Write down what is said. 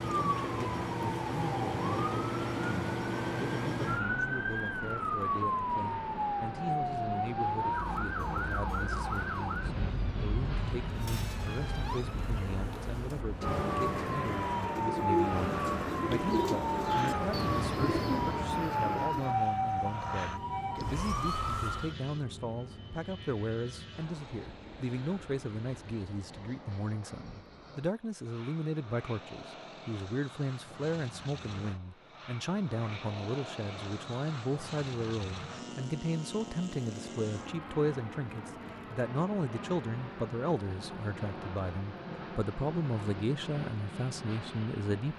Miserable affair for a day at the play. And tea houses in the neighborhood of the theater were had necessary meals. A room to take the meals, a resting place between the acts, and whatever it took to take together with this may be on. By 10 o'clock, when the crowd is dispersed, the purchasers have all gone home and gone to bed. The busy boothkeepers take down their stalls, pack up their wares, and disappear, leaving no trace of the night's gaieties to greet the morning sun. The darkness is illuminated by torches, whose weird flames flare and smoke in the wind, and shine down upon the little sheds which line both sides of the road, and contain so tempting a display of cheap toys and trinkets that not only the children, but their elders, are attracted by them. But the problem of the geisha and their fascination is a deep